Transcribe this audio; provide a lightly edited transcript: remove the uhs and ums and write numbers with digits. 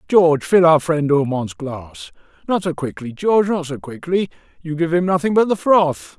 George, fill our friend Ormond's glass. Not so quickly, George, not so quickly. You give him nothing but the froth.